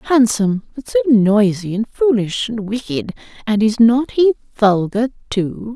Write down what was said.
handsome, but so noisy and foolish and wicked, and is not he vulgar too?